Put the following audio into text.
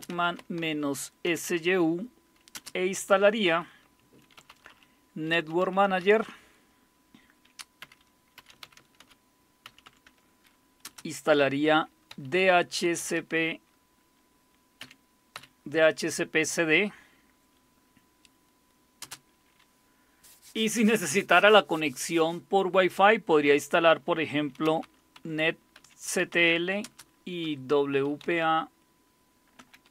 -syu e instalaría Network Manager. Instalaría DHCP-CD. Y si necesitara la conexión por Wi-Fi, podría instalar, por ejemplo, NetCTL y WPA